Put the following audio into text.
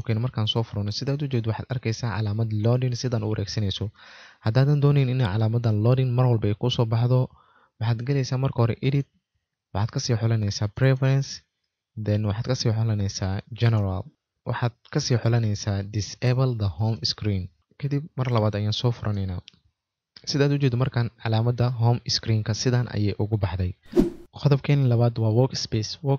appkan markaan soo furno sidaad u jeedo waxaad arkaysaa calaamad loading sidaan u wareegsanayso haddaadan doonayn in calaamadan loading mar walba ay ku soo baxdo waxaad galaysaa marka hore edit waxaad ka sii xulanaysaa preference then waxaad ka sii xulanaysaa general waxaad ka sii xulanaysaa disable the home screen kadib mar labaad ayaan soo furanaynaa sidaad u jeedo markaan calaamada home screen ka sidaan ayay ugu baxday qodobkeen labaad waa